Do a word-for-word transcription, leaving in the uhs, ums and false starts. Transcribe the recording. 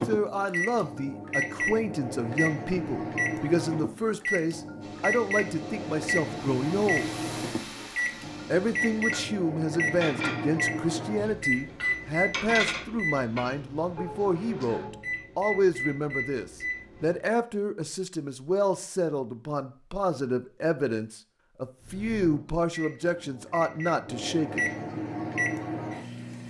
Sir, I love the acquaintance of young people because in the first place, I don't like to think myself growing old. Everything which Hume has advanced against Christianity had passed through my mind long before he wrote. Always remember this, that after a system is well settled upon positive evidence, a few partial objections ought not to shake it.